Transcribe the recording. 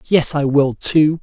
Yes, I will too.